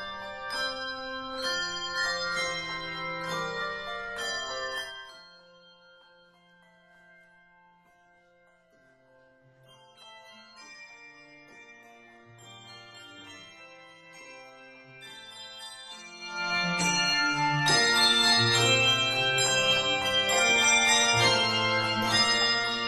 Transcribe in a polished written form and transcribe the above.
(no speech)